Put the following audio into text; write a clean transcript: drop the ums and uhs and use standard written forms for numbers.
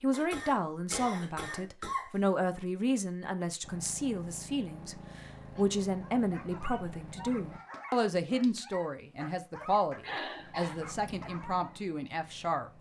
He was very dull and solemn about it, for no earthly reason unless to conceal his feelings, which is an eminently proper thing to do. It follows a hidden story and has the quality as the second impromptu in F sharp.